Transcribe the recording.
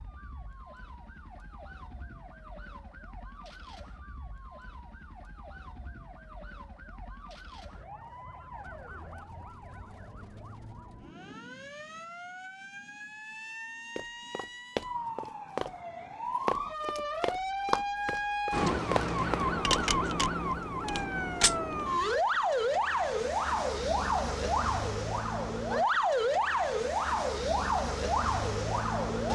(no speech)